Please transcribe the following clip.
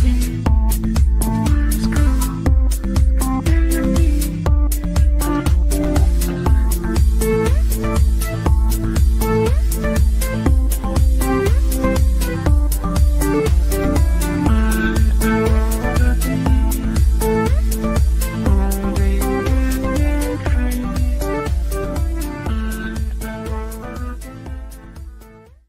(no speech)